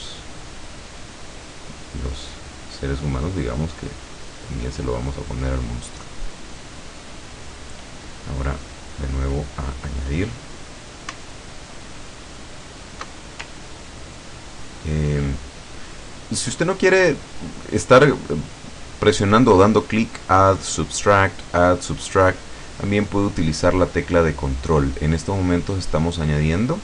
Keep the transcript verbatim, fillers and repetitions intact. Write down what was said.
los seres humanos, digamos que también se lo vamos a poner al monstruo. Ahora de nuevo a añadir. Eh, si usted no quiere estar presionando o dando clic add subtract, add subtract, también puede utilizar la tecla de control. En estos momentos estamos añadiendo